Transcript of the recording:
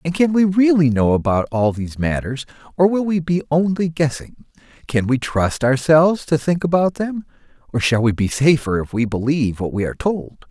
And can we really know about all these matters, or will we be only guessing? Can we trust ourselves to think about them? Or shall we be safer if we believe what we are told?